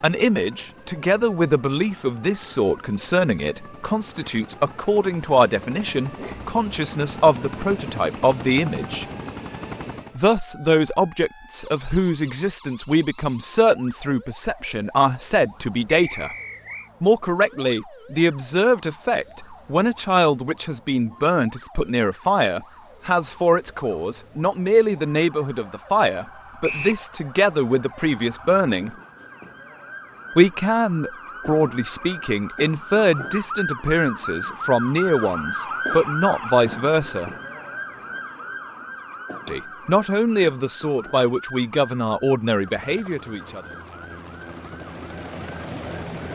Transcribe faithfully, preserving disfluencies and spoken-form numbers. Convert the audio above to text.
An image, together with a belief of this sort concerning it, constitutes, according to our definition, consciousness of the prototype of the image. Thus, those objects of whose existence we become certain through perception are said to be data. More correctly, the observed effect, when a child which has been burnt is put near a fire, has for its cause not merely the neighbourhood of the fire, but this together with the previous burning. We can, broadly speaking, infer distant appearances from near ones, but not vice versa. Not only of the sort by which we govern our ordinary behaviour to each other.